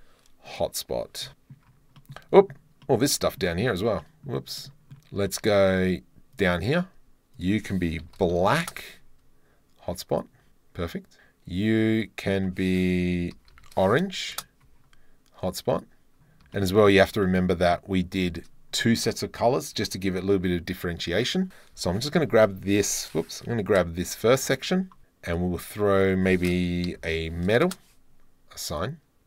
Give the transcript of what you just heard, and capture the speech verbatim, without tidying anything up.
hotspot. Oop, all this stuff down here as well. Whoops. Let's go down here. You can be black, hotspot, perfect. You can be orange, hotspot. And as well, you have to remember that we did two sets of colors just to give it a little bit of differentiation. So I'm just going to grab this, whoops, I'm going to grab this first section and we'll throw maybe a metal, a sign.